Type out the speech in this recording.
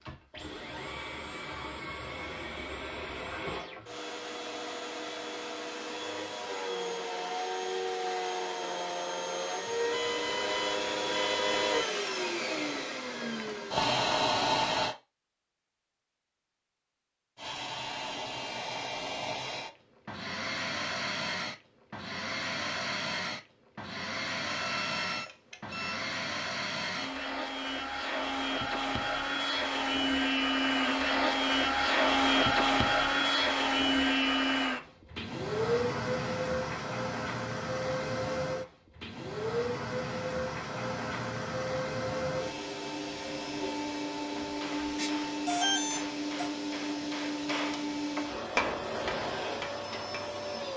(no speech)